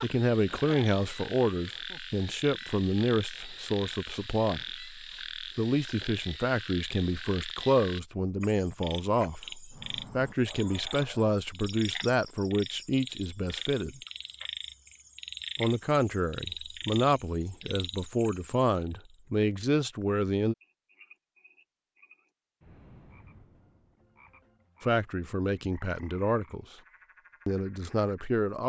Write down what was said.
It can have a clearinghouse for orders and ship from the nearest source of supply. The least efficient factories can be first closed when demand falls off. Factories can be specialized to produce that for which each is best fitted. On the contrary, monopoly, as before defined, may exist where the factory for making patented articles, and it does not appear at all